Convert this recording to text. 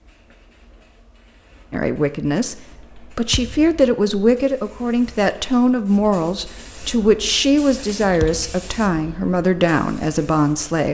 wickedness, but she feared that it was wicked according to that tone of morals to which she was desirous of tying her mother down as a bond slave.